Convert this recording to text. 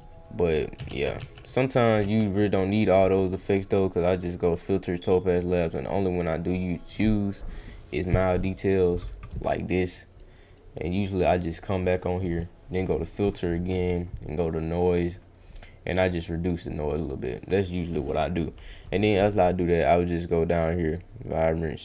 But yeah, sometimes you really don't need all those effects though, because I just go filter Topaz Labs, and only when I do choose is mild details like this. And usually I just come back on here, then go to filter again and go to noise, and I just reduce the noise a little bit. That's usually what I do. And then after I do that, I would just go down here, vibrance,